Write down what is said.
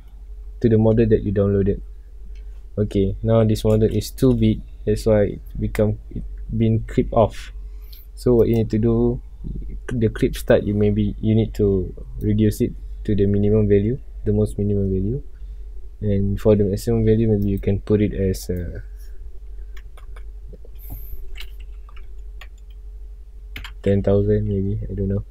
to the model that you downloaded. Okay, now this model is too big, that's why it been clipped off. So what you need to do, the clip start, you need to reduce it to the minimum value, the most minimum value, and for the maximum value maybe you can put it as $10,000 maybe, I don't know.